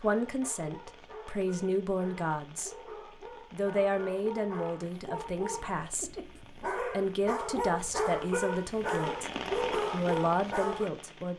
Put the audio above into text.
One consent, praise newborn gods, though they are made and molded of things past, and give to dust that is a little guilt, more laud than guilt or